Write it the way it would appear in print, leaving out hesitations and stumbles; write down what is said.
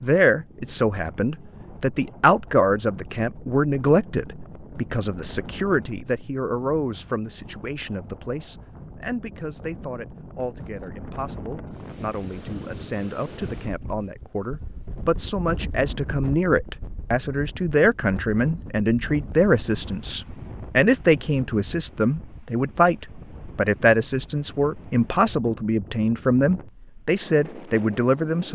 There, it so happened that the outguards of the camp were neglected because of the security that here arose from the situation of the place, and because they thought it altogether impossible not only to ascend up to the camp on that quarter, but so much as to come near it, ambassadors to their countrymen, and entreat their assistance. And if they came to assist them, they would fight. But if that assistance were impossible to be obtained from them, they said they would deliver themselves